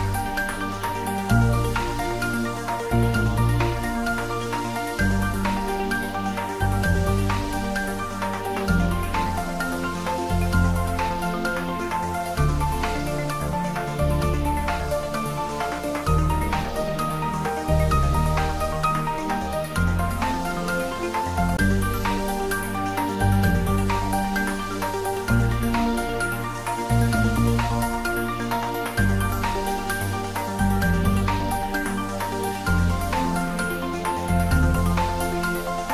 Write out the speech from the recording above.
(no speech)